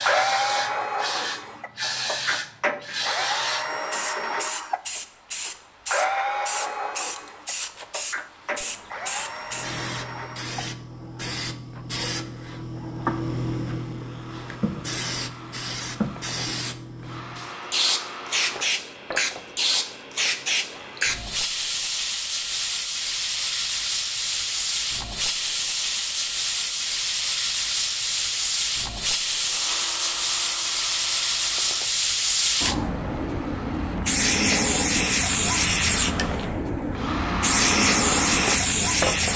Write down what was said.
(no speech)